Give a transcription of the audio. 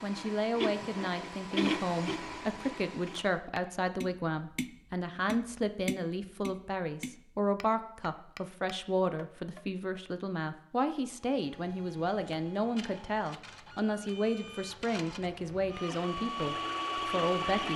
When she lay awake at night thinking of home, a cricket would chirp outside the wigwam, and a hand slip in a leaf full of berries, or a bark cup of fresh water for the feverish little mouth. Why he stayed when he was well again no one could tell, unless he waited for spring to make his way to his own people, for old Becky